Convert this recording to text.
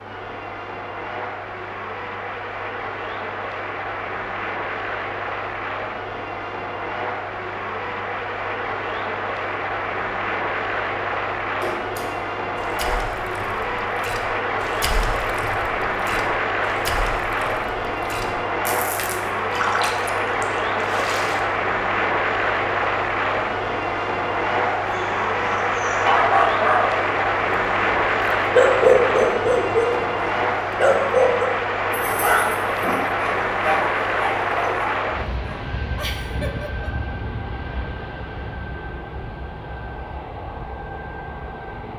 (no speech)